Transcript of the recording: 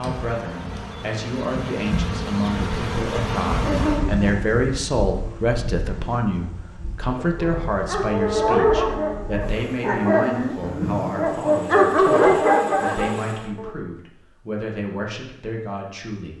Now, brethren, as you are the ancients among the people of God, and their very soul resteth upon you, comfort their hearts by your speech, that they may be mindful how our fathers were taught, that they might be proved, whether they worship their God truly.